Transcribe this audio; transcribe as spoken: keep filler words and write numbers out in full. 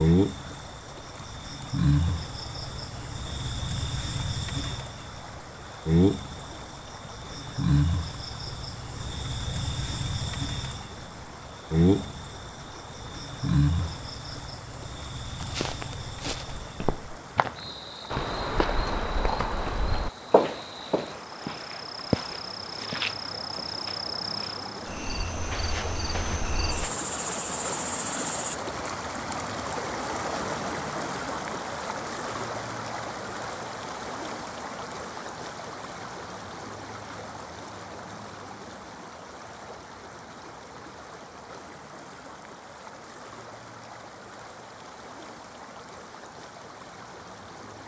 (no speech)